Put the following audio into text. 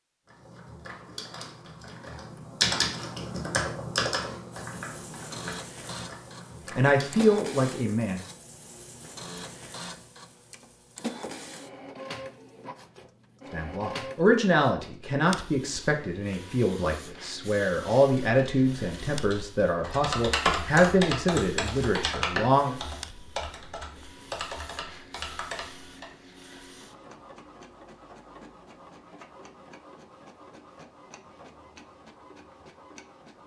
And I feel like a man. And blah. Originality cannot be expected in a field like this, where all the attitudes and tempers that are possible have been exhibited in literature long.